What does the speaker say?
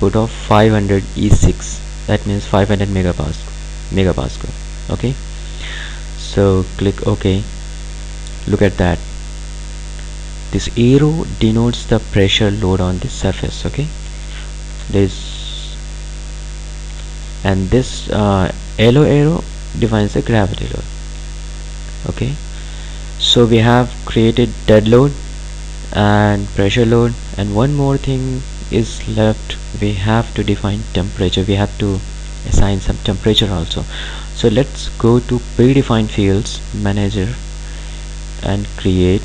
output of 500 E6, that means 500 megapascal. Okay, so click OK. Look at that, this arrow denotes the pressure load on the surface. Okay, and this yellow arrow defines the gravity load. Okay, so we have created dead load and pressure load, and one more thing is left. We have to define temperature. We have to assign some temperature also. So let's go to predefined fields manager and create